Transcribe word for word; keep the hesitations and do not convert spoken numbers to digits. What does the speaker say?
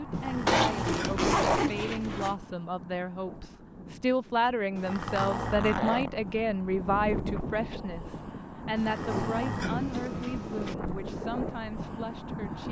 anxiety over the fading blossom of their hopes, still flattering themselves that it might again revive to freshness, and that the bright unearthly bloom which sometimes flushed her cheek